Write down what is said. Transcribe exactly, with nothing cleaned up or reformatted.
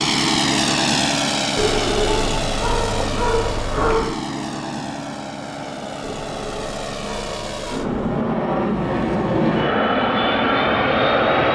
(no speech)